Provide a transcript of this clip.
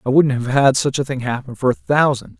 I wouldn't have had such a thing happen for 1,000.